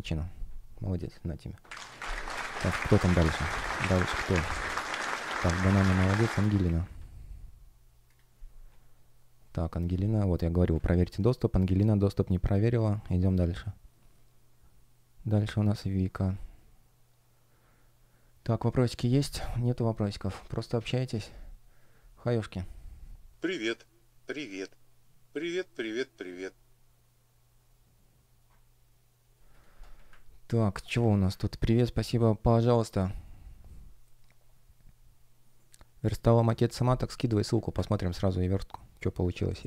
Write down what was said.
Молодец, на тебе. Так, кто там дальше? Дальше кто? Так, Банана молодец, Ангелина. Так, Ангелина, вот я говорил, проверьте доступ. Ангелина доступ не проверила. Идем дальше. Дальше у нас Вика. Так, вопросики есть? Нету вопросиков. Просто общайтесь. Хаюшки. Привет. Привет. Привет, привет, привет. Так, чего у нас тут? Привет, спасибо, пожалуйста. Верстала макет сама, так скидывай ссылку, посмотрим сразу и верстку, что получилось.